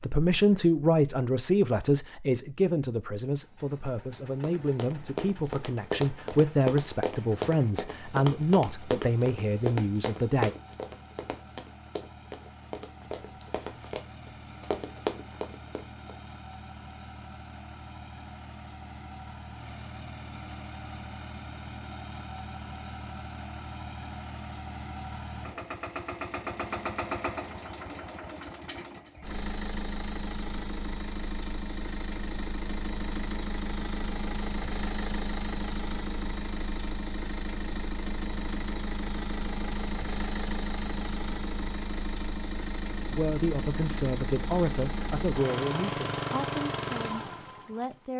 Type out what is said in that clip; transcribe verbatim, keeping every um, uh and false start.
The permission to write and receive letters is given to the prisoners for the purpose of enabling them to keep up a connection with their respectable friends, and not that they may hear the news of the day. Worthy of a Conservative orator at a rural meeting. Often said, let there